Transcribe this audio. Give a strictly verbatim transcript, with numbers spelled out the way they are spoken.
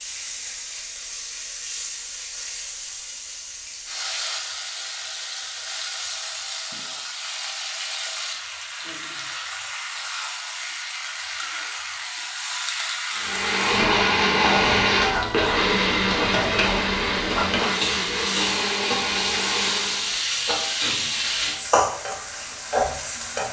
(no speech)